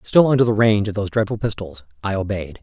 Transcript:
Still under the range of those dreadful pistols, I obeyed.